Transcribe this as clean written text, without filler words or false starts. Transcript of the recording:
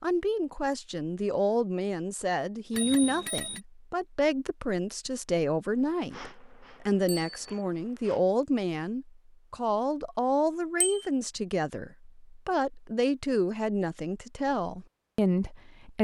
On being questioned, the old man said he knew nothing, but begged the prince to stay overnight. And the next morning the old man called all the ravens together, but they too had nothing to tell.